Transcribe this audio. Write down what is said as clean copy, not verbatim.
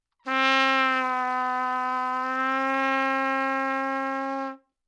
(no speech)